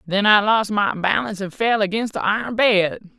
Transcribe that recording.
Then I lost my balance and fell against the iron bed.